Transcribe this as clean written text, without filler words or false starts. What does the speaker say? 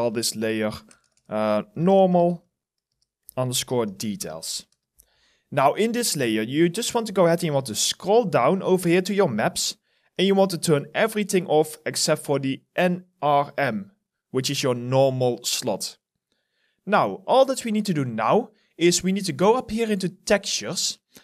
call this layer normal underscore details. Now in this layer, you just want to go ahead and you want to scroll down over here to your maps, and you want to turn everything off except for the NRM, which is your normal slot. Now, all that we need to do now is we need to go up here into textures,